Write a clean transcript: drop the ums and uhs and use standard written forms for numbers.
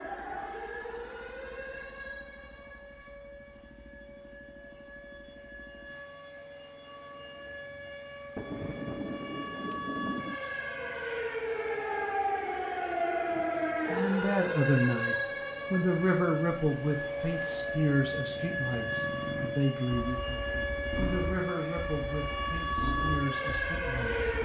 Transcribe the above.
And that other night, when the river rippled with faint spears of streetlights, vaguely reflected. When the river rippled with faint spears of streetlights,